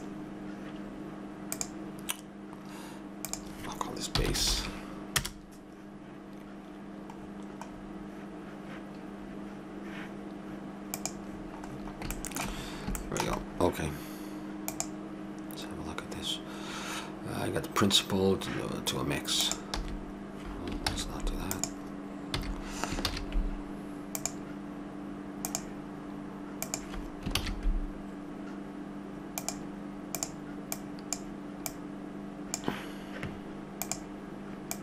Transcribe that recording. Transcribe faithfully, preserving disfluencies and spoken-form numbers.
I'll call this base. There we go. Okay. Let's have a look at this. Uh, I got the principal to, uh, to a mix. Oh, let's not do that.